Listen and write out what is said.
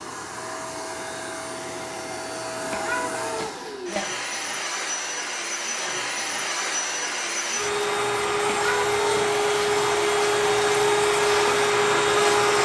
(no speech)